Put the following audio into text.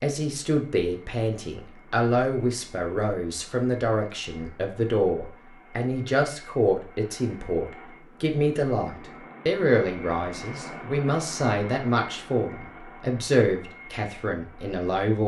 As he stood there panting, a low whisper rose from the direction of the door, and he just caught its import. "Give me the light." "They're early risers, we must say that much for them," observed Catherine in a low voice.